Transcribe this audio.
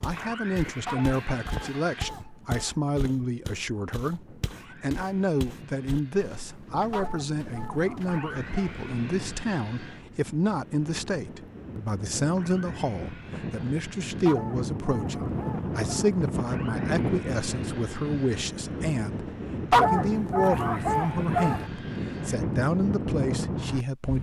I have an interest in Mayor Packard's election, I smilingly assured her, and I know that in this I represent a great number of people in this town, if not in the state. By the sounds in the hall that Mr. Steele was approaching, I signified my acquiescence with her wishes and, taking the embroidery from her hand, sat down in the place she had pointed